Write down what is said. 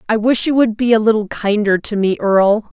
I wish you would be a little kinder to me, Earl.